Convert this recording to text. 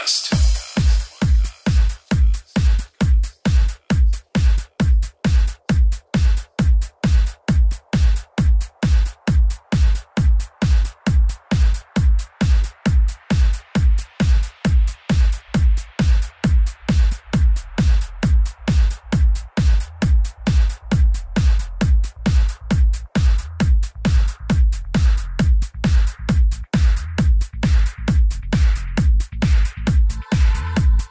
(no speech)